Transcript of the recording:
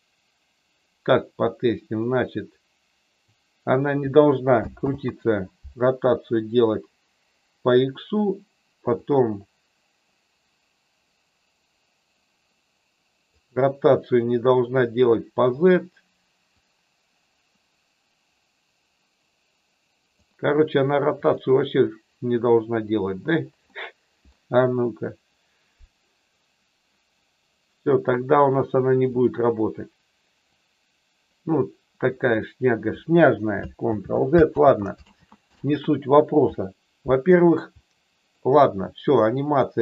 как потестим, значит, она не должна крутиться, ротацию делать по иксу, потом ротацию не должна делать по Z. Короче, она ротацию вообще не должна делать, да? А ну-ка. Все, тогда у нас она не будет работать. Ну, такая шняга шняжная. Ctrl-Z, ладно. Не суть вопроса. Во-первых, ладно, все, анимация.